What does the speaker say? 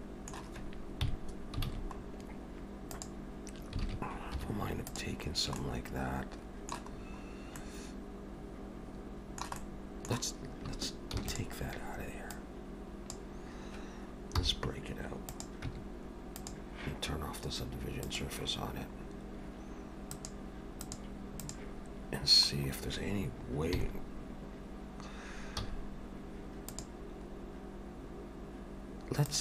I might have taken something like that. Let's take that out of there. Let's break it out and turn off the subdivision surface on it and see if there's any way